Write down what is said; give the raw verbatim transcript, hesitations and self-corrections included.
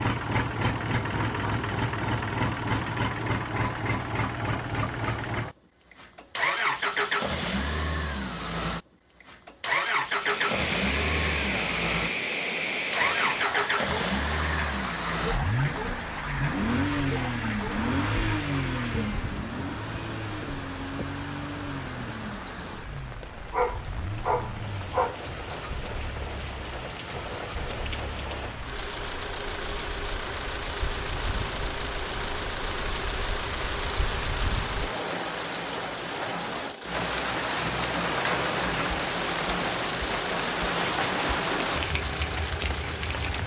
(no speech)